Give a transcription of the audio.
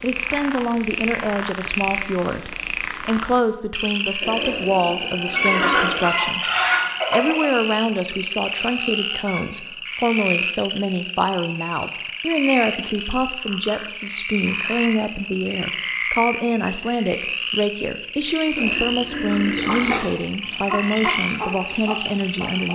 It extends along the inner edge of a small fjord, enclosed between basaltic walls of the strangest construction. Everywhere around us we saw truncated cones, formerly so many fiery mouths. Here and there I could see puffs and jets of steam curling up into the air, called in Icelandic reykir, issuing from thermal springs and indicating, by their motion, the volcanic energy underneath.